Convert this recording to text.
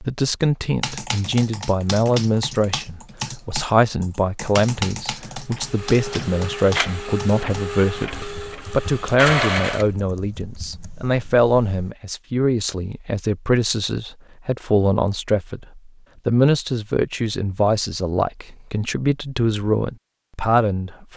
The discontent engendered by maladministration was heightened by calamities which the best administration could not have averted. But to Clarendon they owed no allegiance, and they fell on him as furiously as their predecessors had fallen on Strafford. The minister's virtues and vices alike contributed to his ruin. Pardoned